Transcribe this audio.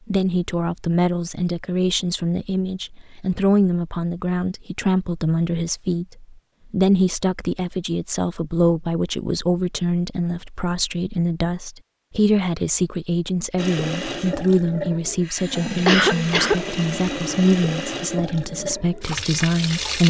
Then he tore off the medals and decorations from the image, and throwing them upon the ground, he trampled them under his feet. Then he struck the effigy itself a blow by which it was overturned and left prostrate in the dust. Peter had his secret agents everywhere, and through them he received such information respecting Zeppo's movements as led him to suspect his designs, and